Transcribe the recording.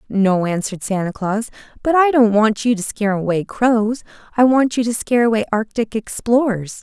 "No," answered Santa Claus, "but I don't want you to scare away crows. I want you to scare away Arctic explorers."